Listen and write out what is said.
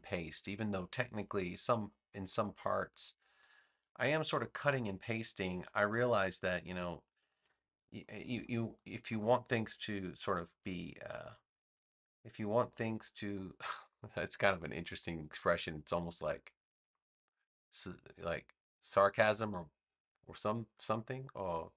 paste, even though technically in some parts I am sort of cutting and pasting. I realize that, you know, if you want things to sort of be if you want things to it's kind of an interesting expression. It's almost like sarcasm or something, or